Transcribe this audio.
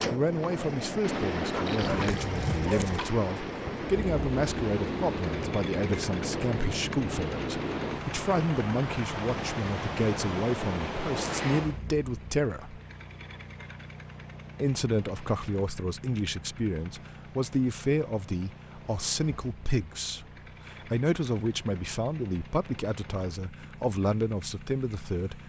He ran away from his first boarding school at the age of 11 or 12, getting up a masquerade of pop bands by the aid of some scampish schoolfellows, which frightened the monkish watchmen at the gates away from their posts, nearly dead with terror. Incident of Cagliostro's English experience was the affair of the Arsenical Pigs, a notice of which may be found in the Public Advertiser of London of September the 3rd,